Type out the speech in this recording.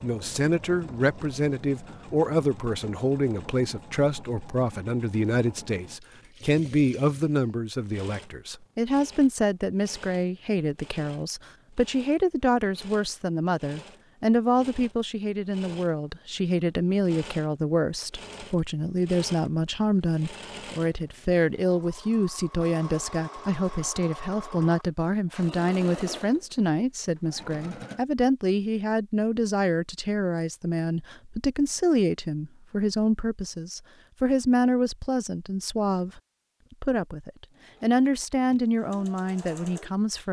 No senator, representative, or other person holding a place of trust or profit under the United States can be of the numbers of the electors. It has been said that Miss Gray hated the Carrolls, but she hated the daughters worse than the mother, and of all the people she hated in the world, she hated Amelia Carroll the worst. Fortunately, there's not much harm done, or it had fared ill with you, Citoyen Descapes. I hope his state of health will not debar him from dining with his friends tonight, said Miss Gray. Evidently, he had no desire to terrorize the man, but to conciliate him for his own purposes, for his manner was pleasant and suave. Put up with it, and understand in your own mind that when he comes for